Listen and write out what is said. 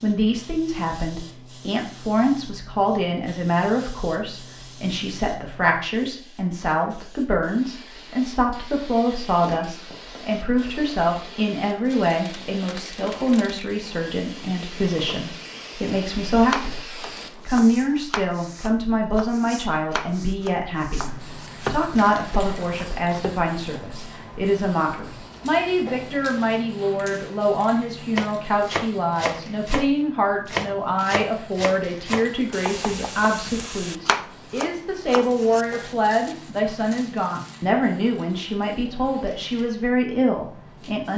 When these things happened, Aunt Florence was called in as a matter of course, and she set the fractures and salved the burns and stopped the flow of sawdust, and proved herself in every way a most skillful nursery surgeon and physician. It makes me so happy. Come nearer still, come to my bosom, my child, and be yet happy. Talk not of public worship as divine service. It is a mockery. Mighty victor, mighty lord, lo, on his funeral couch he lies. No pitying heart, no eye afford a tear to grace his obsequies. Is the sable warrior fled? Thy son is gone. Never knew when she might be told that she was very ill, and